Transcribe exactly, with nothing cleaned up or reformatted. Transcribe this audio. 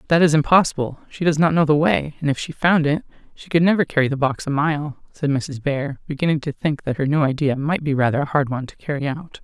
"That is impossible. She does not know the way, and if she found it, she could never carry the box a mile," said Missus Bear, beginning to think that her new idea might be rather a hard one to carry out.